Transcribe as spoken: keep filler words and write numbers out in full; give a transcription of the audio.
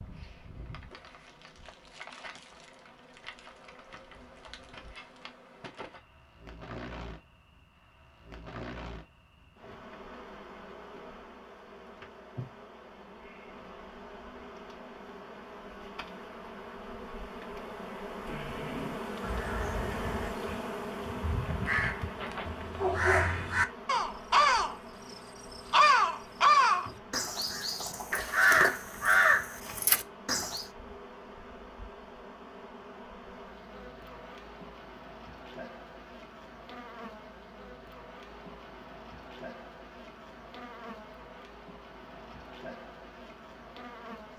(no speech)